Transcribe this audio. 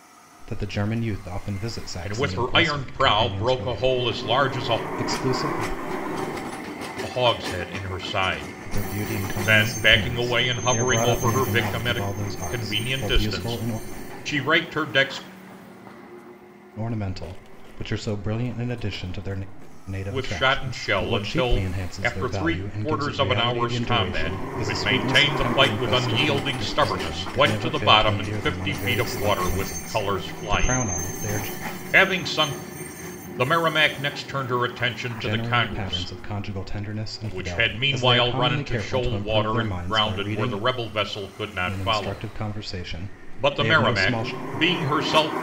that the German youth often visit sites. With her iron prow broke a hole as large as a hogshead in her side. Then, backing away and hovering over her victim at a convenient distance, she raked her decks ornamental, which are so brilliant in addition to their native with shot and shell until, after 3/4 of an hour's combat, it maintained the fight with unyielding stubbornness, went to the bottom in 50 feet of water with colors flying. Having sunk, the Merrimac next turned her attention to the Congress, which had meanwhile run into shoal water and grounded where the rebel vessel could not follow. But the Merrimac, being herself